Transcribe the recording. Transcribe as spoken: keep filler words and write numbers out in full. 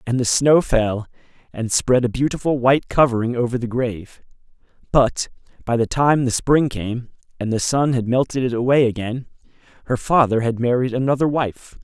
and the snow fell and spread a beautiful white covering over the grave. But by the time the spring came, and the sun had melted it away again, her father had married another wife,